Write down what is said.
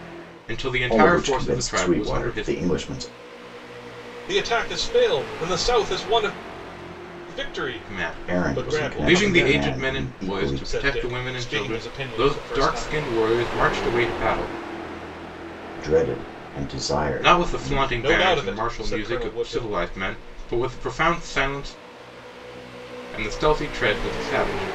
until the entire force of the tribe was under his... The attack has failed, and the South has won a victory. Leaving the aged men and boys to protect the women and children, those dark-skinned warriors marched away to battle. Dreaded and desired. Not with the flaunting banners and martial music of civilized men, but with the profound silence and the stealthy tread of the savage.